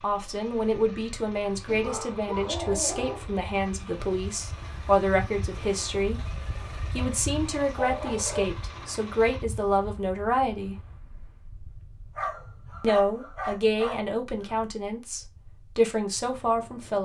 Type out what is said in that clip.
Often, when it would be to a man's greatest advantage to escape from the hands of the police, or the records of history, he would seem to regret the escaped, so great is the love of notoriety. No, a gay and open countenance, differing so far from Philip.